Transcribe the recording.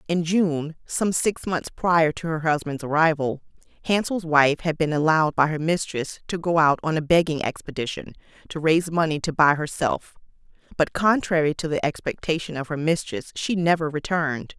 In June, some 6 months prior to her husband's arrival, Hansel's wife had been allowed by her mistress to go out on a begging expedition to raise money to buy herself. But contrary to the expectation of her mistress, she never returned.